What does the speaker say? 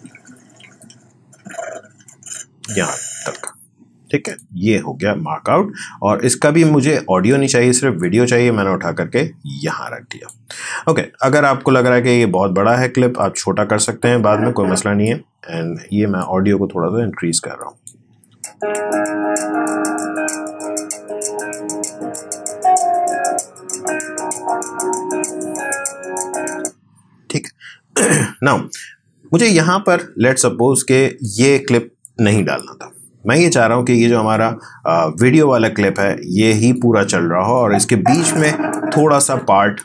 यहाँ तक, ठीक है। ये हो गया मार्कआउट, और इसका भी मुझे ऑडियो नहीं चाहिए, सिर्फ वीडियो चाहिए, मैंने उठा करके यहाँ रख दिया। ओके, अगर आपको लग रहा है कि ये बहुत बड़ा है क्लिप, आप छोटा कर सकते हैं बाद में, कोई मसला नहीं है। एंड ये मैं ऑडियो को थोड़ा सा इंक्रीज कर रहा हूँ। ठीक, नाउ मुझे यहाँ पर लेट सपोज के ये क्लिप नहीं डालना था, मैं ये चाह रहा हूँ कि ये जो हमारा वीडियो वाला क्लिप है ये ही पूरा चल रहा हो और इसके बीच में थोड़ा सा पार्ट